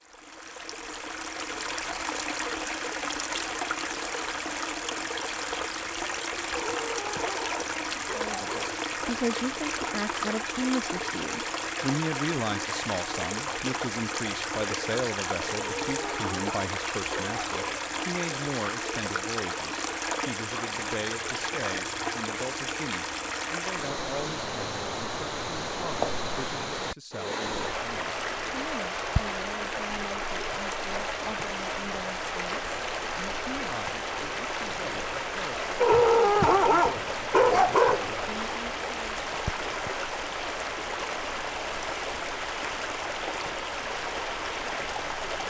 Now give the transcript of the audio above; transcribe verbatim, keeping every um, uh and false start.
Because you think to act out of kindness with you. When he had realized the small sum, which was increased by the sale of a vessel bequeathed to him by his first master, he made more extended voyages. He visited the Bay of Biscay and the Gulf of Guinea, and laid out all his treasure in such small cargo that he hoped to sell in large ones. And then, Pierre was going on such exploits off of that Indian coast? When the king arrived, the rich result of Pericles' extravagant enjoyment was discovered. Didn't I say so?